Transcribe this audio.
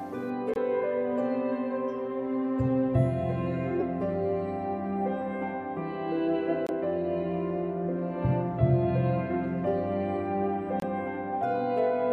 (no speech)